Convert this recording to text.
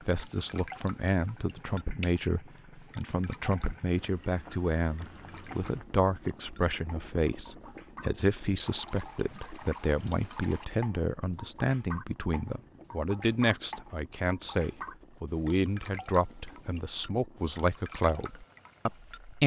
Festus looked from Anne to the trumpet major, and from the trumpet major back to Anne, with a dark expression of face, as if he suspected that there might be a tender understanding between them. What it did next I can't say, for the wind had dropped and the smoke was like a cloud.